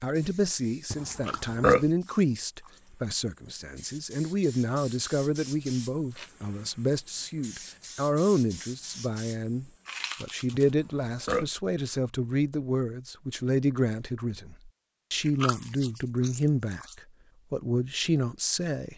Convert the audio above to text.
Our intimacy since that time has been increased by circumstances, and we have now discovered that we can both of us best suit our own interests by an—" But she did at last persuade herself to read the words which Lady Grant had written. What would she not do to bring him back? What would she not say?